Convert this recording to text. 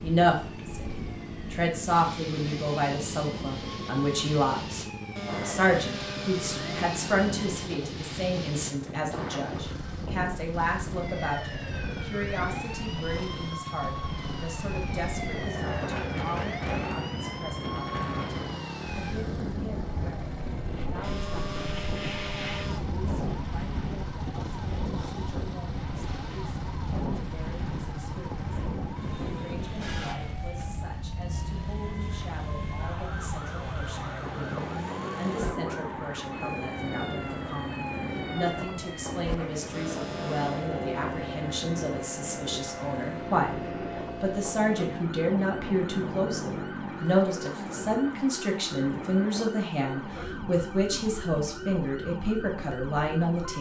"Enough," said he. "Tread softly when you go by the sofa on which he lies." The sergeant, who had sprung to his feet at the same instant as the judge, cast a last look about him, curiosity burning in his heart, and a sort of desperate desire to know all the parties present represented. Had they come in where, without obstruction, Lucian quietly advanced, and Monsieur Lawrence hastened to vary his experience, the arrangement of light was such as to hold in shadow all but the central portion of the room, and this central portion held nothing out of the common, nothing to explain the mysteries of the dwelling or the apprehensions of its suspicious owner. Quiet. But the sergeant, who dared not peer too closely, noticed a sudden constriction in the fingers of the hand with which his host fingered a paper cutter lying on the table.